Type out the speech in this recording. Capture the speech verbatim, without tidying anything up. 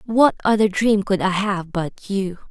What other dream could I have but you?